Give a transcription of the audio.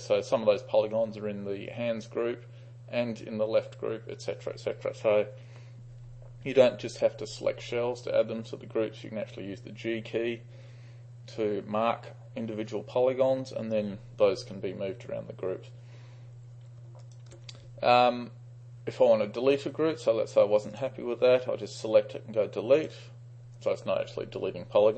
So some of those polygons are in the hands group and in the left group, etc., etc. So you don't just have to select shells to add them to the groups. You can actually use the G key to mark individual polygons, and then those can be moved around the groups. If I want to delete a group, so let's say I wasn't happy with that, I'll just select it and go delete. So it's not actually deleting polygons.